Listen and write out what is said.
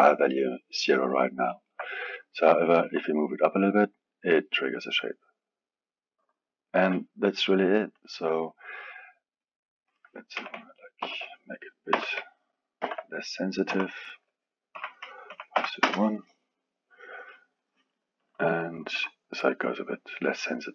I value 0 right now. So however, if you move it up a little bit, it triggers a shape. And that's really it. So let's make it a bit less sensitive. 1, and so it goes a bit less sensitive.